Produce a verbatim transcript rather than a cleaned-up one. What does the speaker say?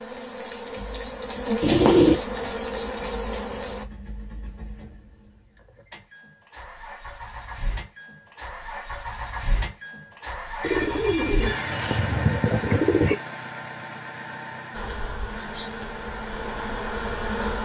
(no speech)